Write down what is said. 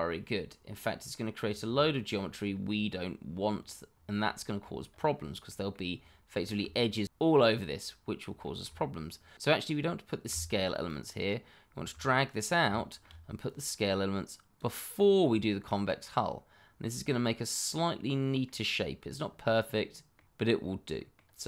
very good. In fact, it's going to create a load of geometry we don't want, and that's going to cause problems because there'll be effectively edges all over this, which will cause us problems. So actually, we don't want to put the scale elements here. We want to drag this out and put the scale elements before we do the convex hull. And this is going to make a slightly neater shape. It's not perfect, but it will do.